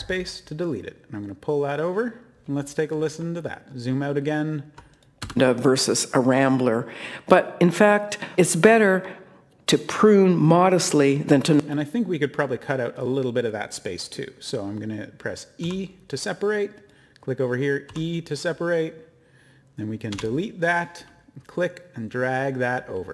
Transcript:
space to delete it. And I'm going to pull that over, and let's take a listen to that. Zoom out again. Versus a rambler. But in fact, it's better to prune modestly than to... And I think we could probably cut out a little bit of that space too. So I'm going to press E to separate, click over here, E to separate, then we can delete that, click and drag that over.